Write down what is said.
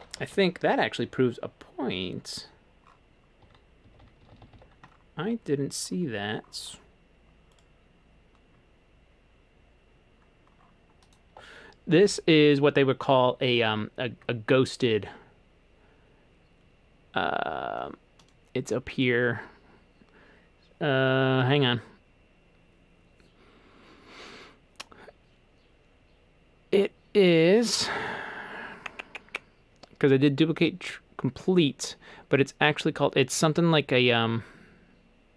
I think that actually proves a point. I didn't see that. This is what they would call a ghosted. It's up here. Hang on. It is, because I did duplicate complete, but it's actually called, it's something like a